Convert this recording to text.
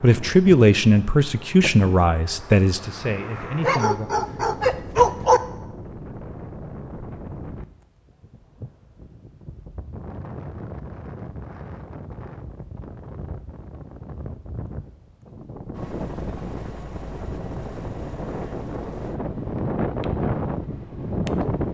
But if tribulation and persecution arise, that is to say, if anything...